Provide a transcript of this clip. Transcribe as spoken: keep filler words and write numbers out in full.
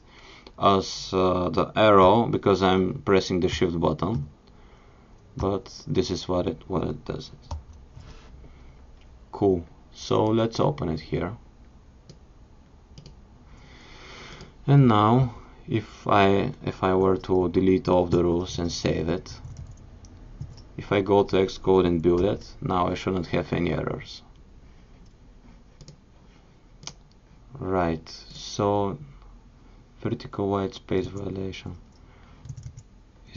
as uh, the arrow because I'm pressing the shift button, but this is what it what it does. Cool. So let's open it here. And now if I if I were to delete all of the rules and save it, if I go to Xcode and build it, now I shouldn't have any errors. Right, so vertical white space violation.